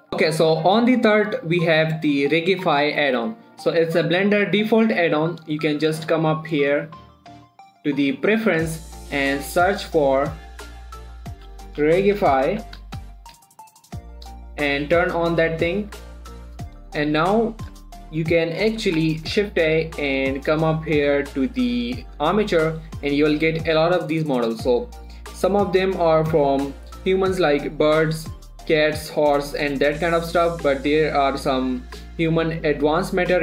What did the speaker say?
Okay, so on the third we have the Regify add-on. So it's a Blender default add-on. You can just come up here to the preference and search for Regify and turn on that thing, and now you can actually Shift A and come up here to the armature, and you will get a lot of these models. So some of them are from humans like birds, cats, horse and that kind of stuff, but there are some human advanced matter